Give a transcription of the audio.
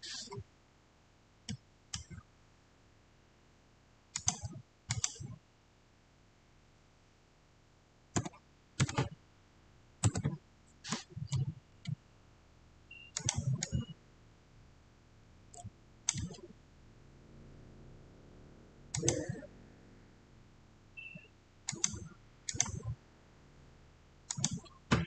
(no speech)